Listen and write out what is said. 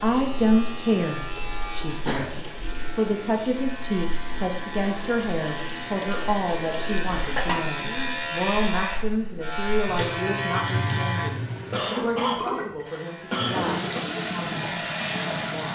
"I don't care," she said, for the touch of his cheek pressed against her hair told her all that she wanted to know. Moral maxims and ethereal ideas notwithstanding, it was impossible for him to be glad that she was happy. Now,